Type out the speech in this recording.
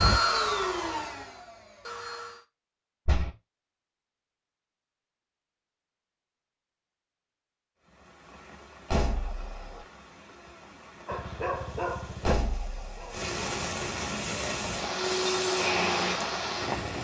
(no speech)